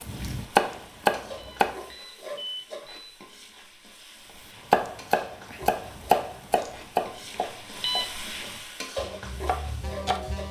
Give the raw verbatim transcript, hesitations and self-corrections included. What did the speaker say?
(no speech)